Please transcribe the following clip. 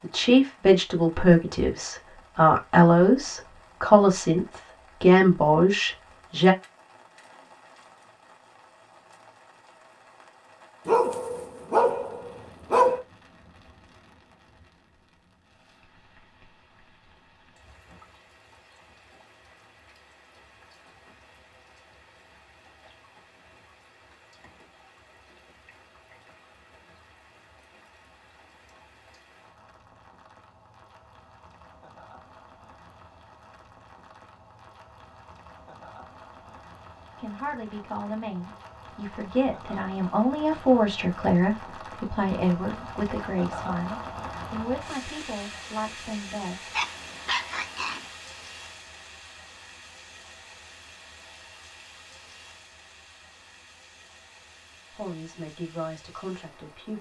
The chief vegetable purgatives are aloes, colocynth, gamboge, can hardly be called a man. You forget that I am only a forester, Clara, replied Edward with a grave smile. And with my people like things best. Horns may give rise to contracted